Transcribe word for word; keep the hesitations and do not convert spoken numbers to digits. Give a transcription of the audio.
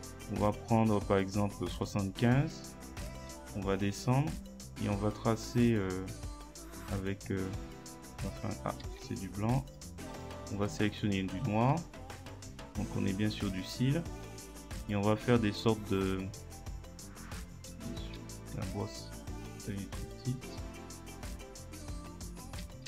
On va prendre par exemple soixante-quinze, on va descendre et on va tracer euh, avec euh, enfin, ah, c'est du blanc, on va sélectionner du noir, donc on est bien sur du cil et on va faire des sortes de la brosse, elle est toute petite,